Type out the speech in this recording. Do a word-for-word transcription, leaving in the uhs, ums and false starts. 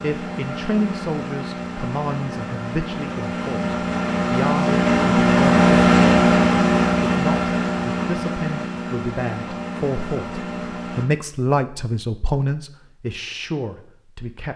If in training soldiers, commands are habitually enforced, the army if not, the discipline will be bad, for thought. The mixed light of his opponents is sure to be kept